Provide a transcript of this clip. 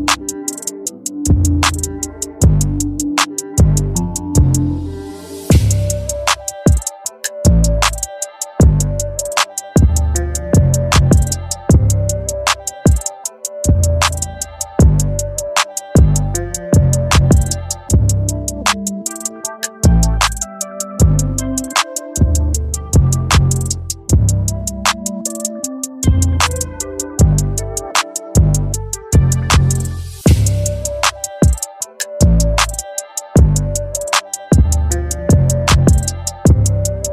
(no speech)